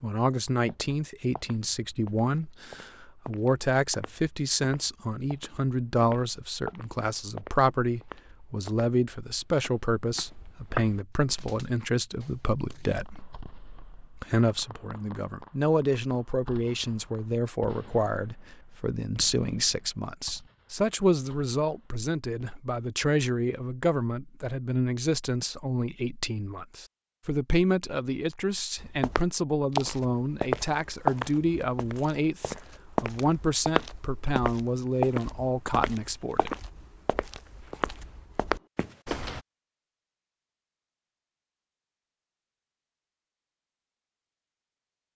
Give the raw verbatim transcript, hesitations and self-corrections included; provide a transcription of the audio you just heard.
On August nineteenth, eighteen sixty-one, a war tax of fifty cents on each one hundred dollars of certain classes of property was levied for the special purpose of paying the principal and interest of the public debt and of supporting the government. No additional appropriations were therefore required for the ensuing six months. Such was the result presented by the Treasury of a government that had been in existence only eighteen months. For the payment of the interest and principal of this loan, a tax or duty of one-eighth of one percent per pound was laid on all cotton exported.